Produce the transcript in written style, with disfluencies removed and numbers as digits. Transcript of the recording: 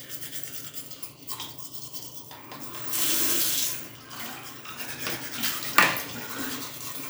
(no speech)